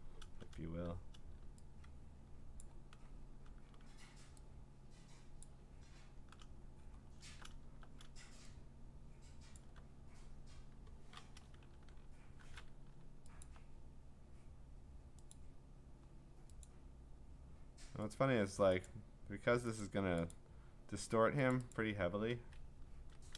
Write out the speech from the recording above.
if you will. What's funny is, like, because this is gonna distort him pretty heavily,